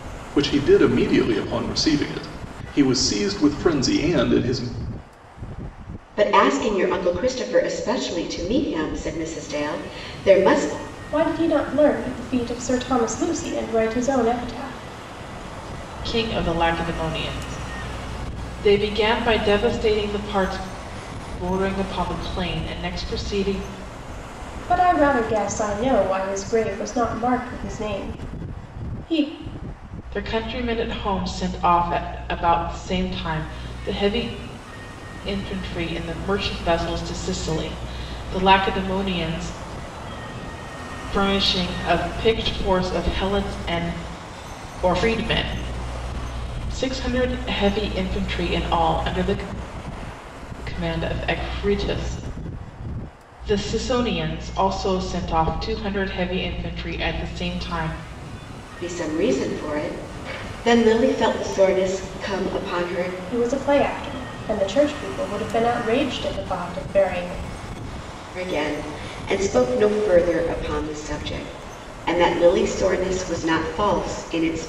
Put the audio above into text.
which he did immediately upon receiving it. He was seized with frenzy and, in his... But asking your Uncle Christopher especially to meet him, said Mrs. Dale, there must... Why did he not learn at the feet of Sir Thomas Lucy and write his own epitaph? King of the Lacedaemonians. They began by devastating the parts bordering upon the plain, and next proceeding... But I rather guess I know why his grave was not marked with his name. Their countrymen at home sent off at about the same time the heavy infantry and the merchant vessels to Sicily, the Lacedaemonians furnishing a picked force of helots or freedmen, 600 heavy infantry in all, under the command of Ecfritas. The Sicilians also sent off 200 heavy infantry at the same time. Be some reason for it. Then Lily felt the soreness come upon her. He was a play actor, and the church people would have been outraged at the thought of burying him again, and spoke no further upon the subject, and that Lily's soreness was not false in its